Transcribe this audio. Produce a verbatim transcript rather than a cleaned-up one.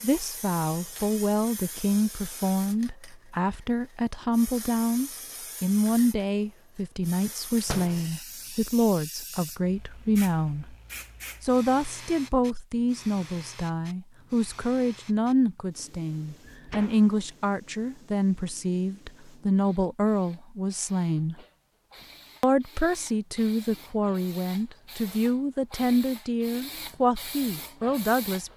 This vow full well the king performed. After at Humbledown, in one day fifty knights were slain, with lords of great renown. So thus did both these nobles die, whose courage none could stain. An English archer then perceived the noble earl was slain. Lord Percy to the quarry went, to view the tender deer. Quoth he, Earl Douglas